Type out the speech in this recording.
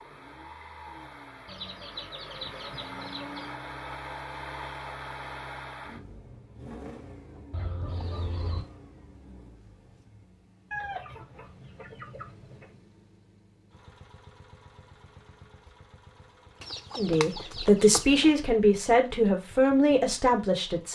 That the species can be said to have firmly established itself